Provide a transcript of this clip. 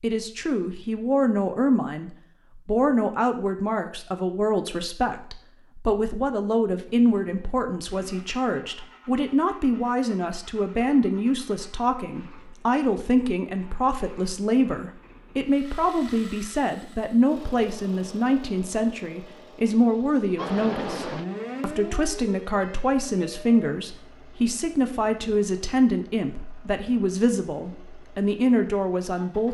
It is true he wore no ermine, bore no outward marks of a world's respect, but with what a load of inward importance was he charged! Would it not be wise in us to abandon useless talking, idle thinking, and profitless labor? It may probably be said that no place in this 19th century is more worthy of notice. After twisting the card twice in his fingers, he signified to his attendant imp that he was visible, and the inner door was unbolted.